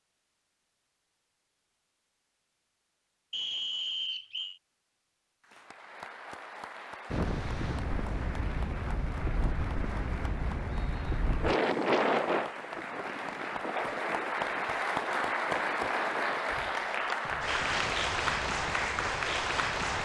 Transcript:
(no speech)